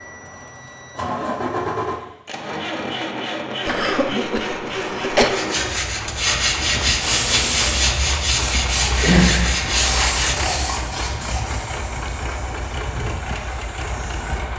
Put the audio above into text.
(no speech)